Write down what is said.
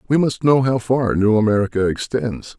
We must know how far New America extends.